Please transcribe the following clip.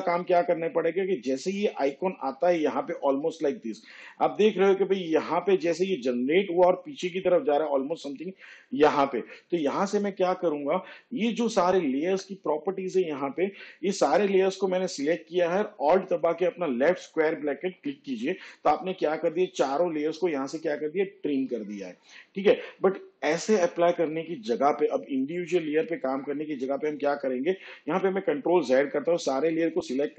काम क्या करने पड़ेगा कि जैसे ये आइकॉन आता है यहाँ पे ऑलमोस्ट लाइक दिस, आप देख रहे हो कि भाई यहाँ पे जैसे ये जनरेट हुआ और पीछे की तरफ जा रहा है ऑलमोस्ट समथिंग यहाँ पे, तो यहाँ से मैं क्या करूंगा, ये जो सारे लेयर्स की प्रॉपर्टीज है यहाँ पे, ये सारे लेयर्स को मैंने सिलेक्ट किया है, ऑल्ट दबा के अपना लेफ्ट स्क्वायर ब्रैकेट क्लिक कीजिए, तो आपने क्या कर दिया, चारों लेयर्स को यहाँ से क्या कर दिया, ट्रिम कर दिया है, ठीक है। बट ऐसे अप्लाई करने की जगह पे, अब इंडिविजुअल लेयर पे काम करने की जगह पे हम क्या करेंगे, यहाँ पे मैं कंट्रोल Z करता हूँ, सारे लेयर को सिलेक्ट